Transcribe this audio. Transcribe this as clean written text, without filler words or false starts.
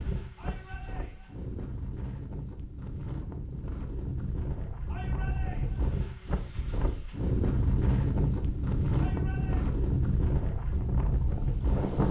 (no speech)